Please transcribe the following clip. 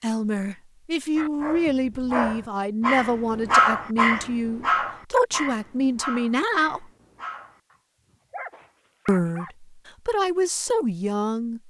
Elmer, if you really believe I never wanted to act mean to you, don't you act mean to me now. Bird, but I was so young.